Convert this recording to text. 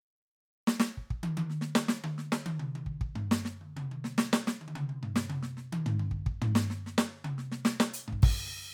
(no speech)